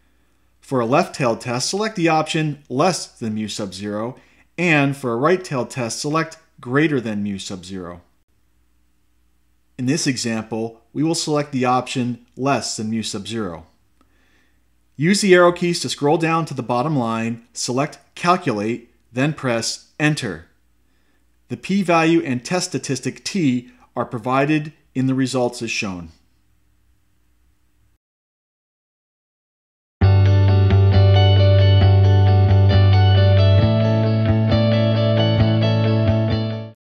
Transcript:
For a left-tailed test, select the option less than mu sub 0, and for a right-tailed test, select greater than mu sub 0. In this example, we will select the option less than mu sub 0. Use the arrow keys to scroll down to the bottom line, select Calculate, then press Enter. The p-value and test statistic t are provided in the results as shown.